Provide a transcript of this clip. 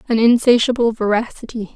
an insatiable voracity.